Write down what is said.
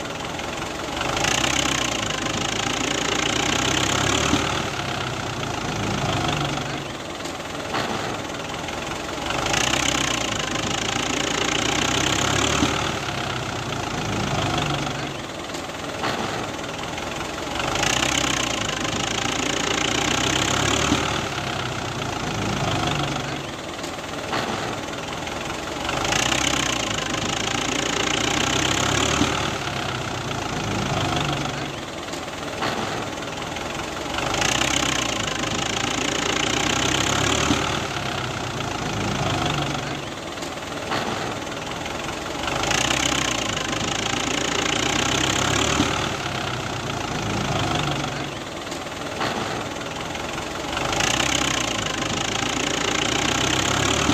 (no speech)